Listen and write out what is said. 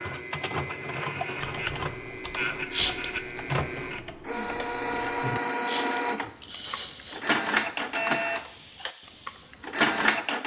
(no speech)